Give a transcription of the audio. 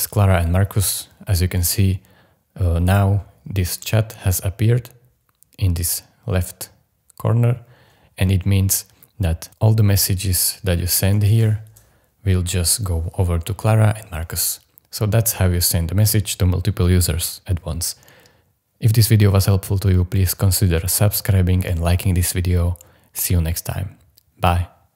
Clara and Marcus, as you can see, now this chat has appeared in this left corner, and it means that all the messages that you send here will just go over to Clara and Marcus. So that's how you send a message to multiple users at once. If this video was helpful to you, please consider subscribing and liking this video. See you next time. Bye.